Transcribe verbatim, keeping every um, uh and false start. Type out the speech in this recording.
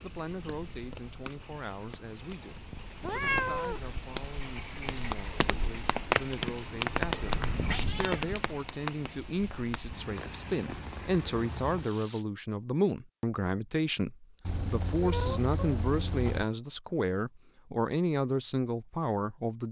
The planet rotates in twenty-four hours as we do. But its tides are following routine more quickly than it rotates after. They are therefore tending to increase its rate of spin and to retard the revolution of the moon from gravitation. The force is not inversely as the square or any other single power of the